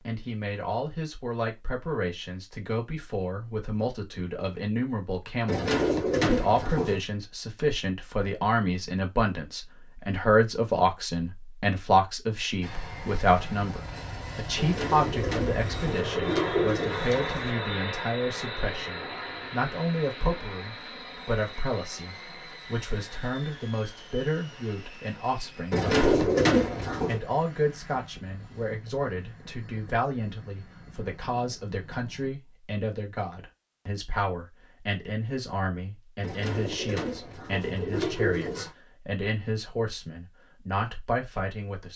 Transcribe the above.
And he made all his warlike preparations to go before with a multitude of innumerable camels, with all provisions sufficient for the armies in abundance, and herds of oxen, and flocks of sheep without number. A chief object of the expedition was declared to be the entire suppression, not only of popery, but of prelacy, which was termed the most bitter root and offspring of it. And all good Scotchmen were exhorted to do valiantly for the cause of their country and of their God, his power, and in his army, and in his shields, and in his chariots, and in his horsemen, not by fighting with the